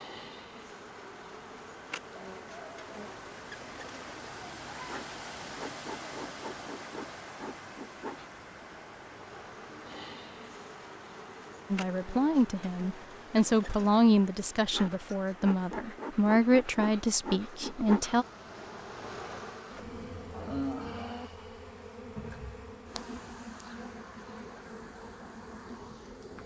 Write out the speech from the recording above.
by replying to him, and so prolonging the discussion before the mother. Margaret tried to speak and tell